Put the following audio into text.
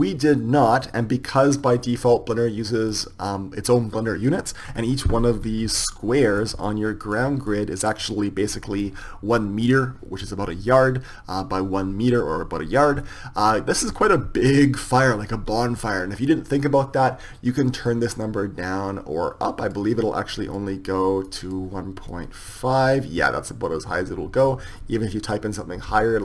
We did not, and because by default Blender uses its own Blender units, and each one of these squares on your ground grid is actually basically 1 meter, which is about a yard, by 1 meter or about a yard. This is quite a big fire, like a bonfire, and if you didn't think about that, you can turn this number down or up. I believe it'll actually only go to 1.5. Yeah, that's about as high as it'll go. Even if you type in something higher,